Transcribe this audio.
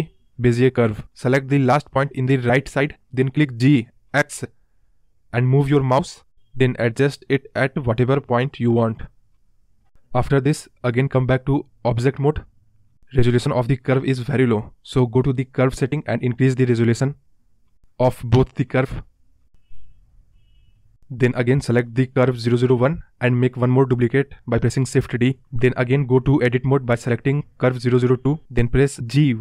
Bezier curve. Select the last point in the right side, then click G, X and move your mouse. Then adjust it at whatever point you want. After this, again come back to object mode. Resolution of the curve is very low, so go to the curve setting and increase the resolution of both the curve. Then again select the curve 001 and make one more duplicate by pressing Shift D. Then again go to edit mode by selecting curve 002. Then press G